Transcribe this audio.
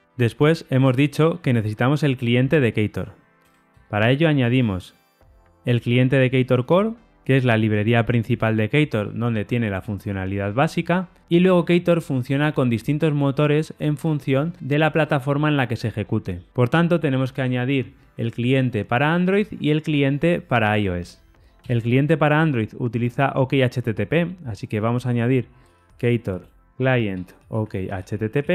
Después hemos dicho que necesitamos el cliente de Ktor. Para ello añadimos el cliente de Ktor Core, que es la librería principal de Ktor donde tiene la funcionalidad básica, y luego Ktor funciona con distintos motores en función de la plataforma en la que se ejecute. Por tanto, tenemos que añadir el cliente para Android y el cliente para iOS. El cliente para Android utiliza OkHttp, así que vamos a añadir Ktor Client OkHttp